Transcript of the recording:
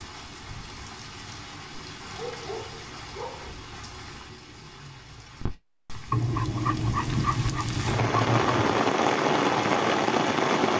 (no speech)